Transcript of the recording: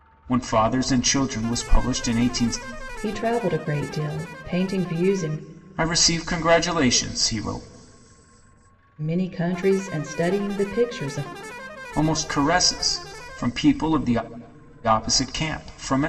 When Fathers and Children was published in 1860, he traveled a great deal, painting views in... I received congratulations, he wrote, many countries and studying the pictures of... almost caresses from people of the opposite camp. From